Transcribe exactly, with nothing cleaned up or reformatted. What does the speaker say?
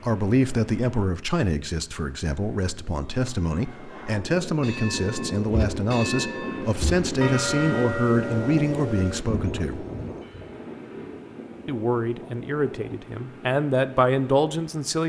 Our belief that the Emperor of China exists, for example, rests upon testimony, and testimony consists, in the last analysis, of sense data seen or heard in reading or being spoken to. It worried and irritated him, and that by indulgence in silly